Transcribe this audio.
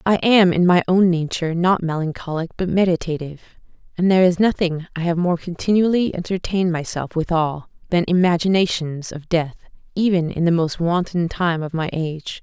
I am in my own nature not melancholic but meditative, and there is nothing I have more continually entertained myself withal than imaginations of death, even in the most wanton time of my age.